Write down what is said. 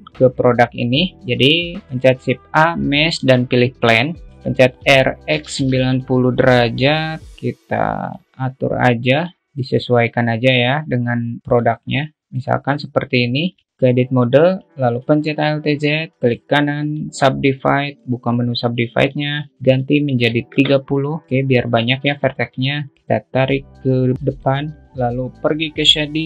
ke produk ini. Jadi pencet Shift A, Mesh, dan pilih Plane. Pencet RX 90 derajat, kita atur aja, disesuaikan aja ya dengan produknya. Misalkan seperti ini. Ke edit mode, lalu pencet Alt Z, klik kanan, subdivide, buka menu subdivide-nya, ganti menjadi 30. Oke, biar banyak ya vertex-nya. Kita tarik ke depan, lalu pergi ke shading.